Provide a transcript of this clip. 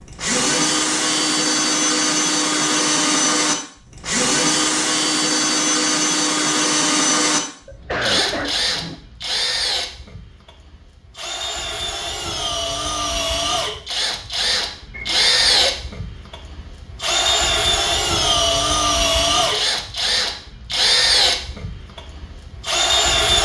(no speech)